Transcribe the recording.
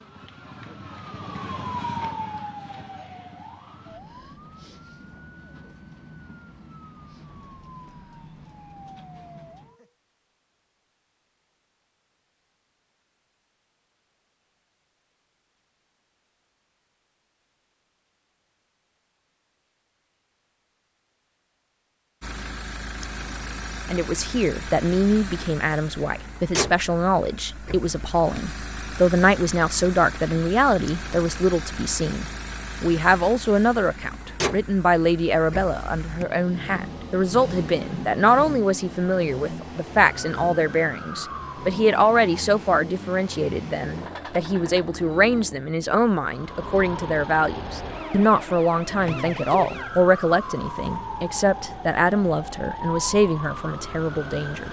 And it was here that Mimi became Adam's wife. With his special knowledge, it was appalling, though the night was now so dark that in reality there was little to be seen. We have also another account, written by Lady Arabella under her own hand. The result had been that not only was he familiar with the facts in all their bearings, but he had already so far differentiated them that he was able to arrange them in his own mind according to their values. He could not for a long time think at all, or recollect anything, except that Adam loved her and was saving her from a terrible danger.